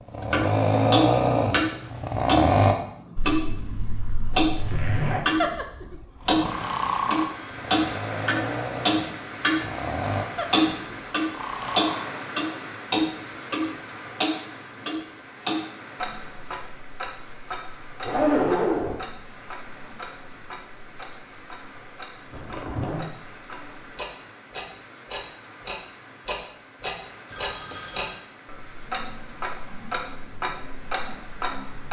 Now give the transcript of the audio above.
(no speech)